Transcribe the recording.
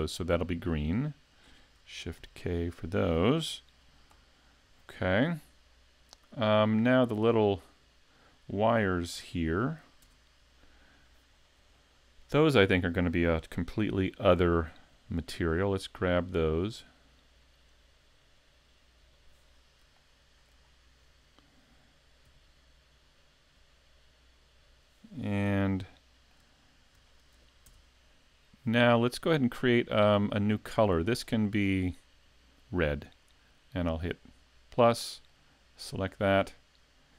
So that'll be green. Shift K for those. Okay. Now the little wires here. Those I think are going to be a completely other material. Let's grab those. And now let's go ahead and create a new color. This can be red. And I'll hit plus, select that,